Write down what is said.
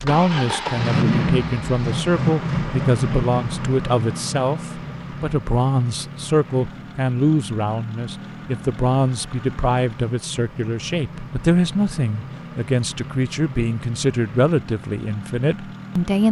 Roundness can never be taken from the circle because it belongs to it of itself, but a bronze circle can lose roundness if the bronze be deprived of its circular shape. But there is nothing against a creature being considered relatively infinite. Day